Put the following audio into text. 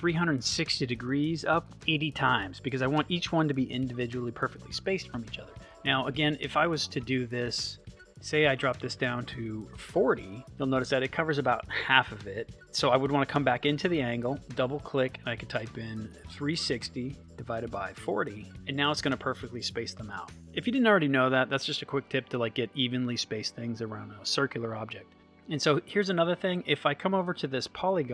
360 degrees up 80 times because I want each one to be individually perfectly spaced from each other. Now again, if I was to do this, say I drop this down to 40, you'll notice that it covers about half of it. So I would want to come back into the angle, double click, and I could type in 360 divided by 40, and now it's going to perfectly space them out. If you didn't already know that, that's just a quick tip to like get evenly spaced things around a circular object. And so here's another thing. If I come over to this polygon,